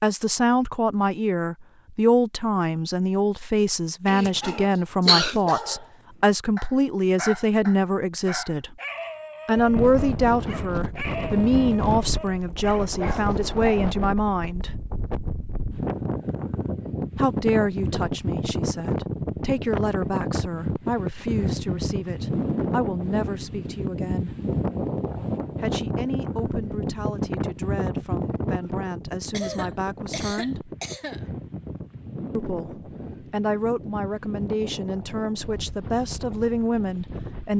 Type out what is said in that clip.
As the sound caught my ear, the old times and the old faces vanished again from my thoughts as completely as if they had never existed. An unworthy doubt of her, the mean offspring of jealousy, found its way into my mind. "How dare you touch me?" she said. "Take your letter back, sir. I refuse to receive it. I will never speak to you again." Had she any open brutality to dread from Van Brandt as soon as my back was turned? And I wrote my recommendation in terms which the best of living women and